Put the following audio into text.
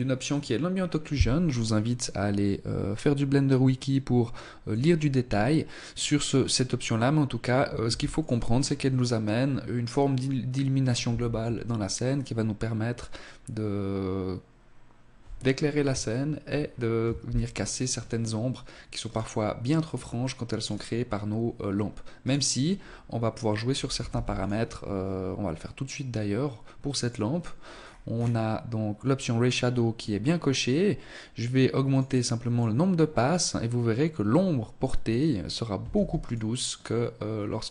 une option qui est l'Ambient Occlusion. Je vous invite à aller faire du Blender Wiki pour lire du détail sur cette option-là, mais en tout cas, ce qu'il faut comprendre, c'est qu'elle nous amène une forme d'illumination globale dans la scène qui va nous permettre d'éclairer la scène et de venir casser certaines ombres qui sont parfois bien trop franches quand elles sont créées par nos lampes. Même si on va pouvoir jouer sur certains paramètres, on va le faire tout de suite d'ailleurs pour cette lampe. On a donc l'option Ray Shadow qui est bien cochée. Je vais augmenter simplement le nombre de passes et vous verrez que l'ombre portée sera beaucoup plus douce que lorsque